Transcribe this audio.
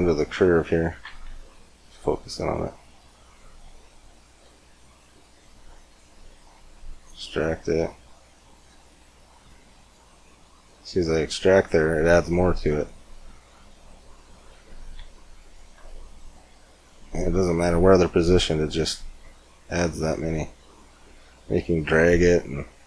into the curve here, focusing on it. Extract it. See, as I extract there, it adds more to it. And it doesn't matter where they're positioned, it just adds that many. You can drag it and